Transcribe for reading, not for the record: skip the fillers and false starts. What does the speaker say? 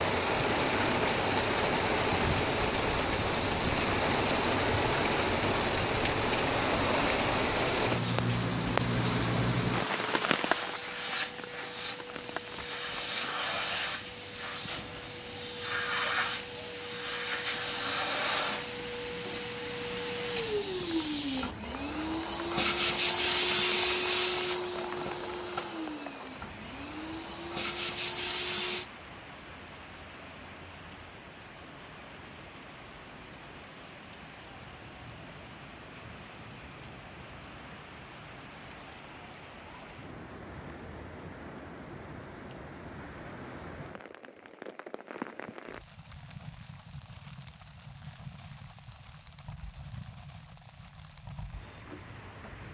(no speech)